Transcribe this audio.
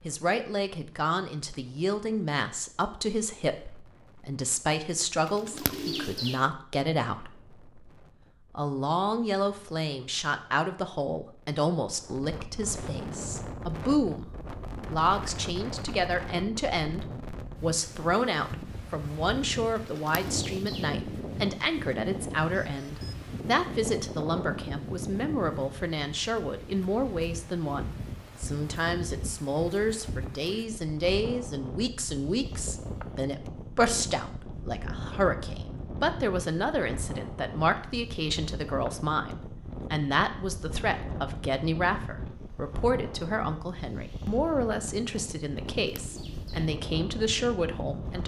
His right leg had gone into the yielding mass up to his hip, and despite his struggles, he could not get it out. A long yellow flame shot out of the hole and almost licked his face. A boom, logs chained together end to end, was thrown out from one shore of the wide stream at night and anchored at its outer end. That visit to the lumber camp was memorable for Nan Sherwood in more ways than one. Sometimes it smolders for days and days and weeks, then it burst out like a hurricane. But there was another incident that marked the occasion to the girl's mind, and that was the threat of Gedney Raffer, reported to her Uncle Henry. More or less interested in the case, and they came to the Sherwood home and